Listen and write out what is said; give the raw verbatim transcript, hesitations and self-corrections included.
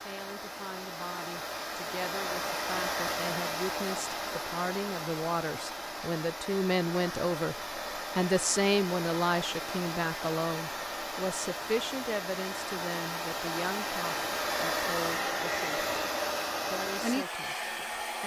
Failing to find the body, together with the fact that they had witnessed the parting of the waters when the two men went over, and the same when Elisha came back alone, was sufficient evidence to them that the young prophet had told the truth. Very certain.